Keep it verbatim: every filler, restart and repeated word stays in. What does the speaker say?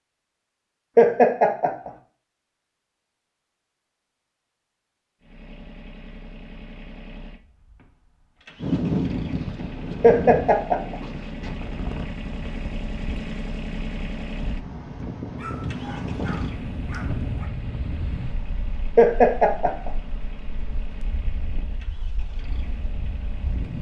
(no speech)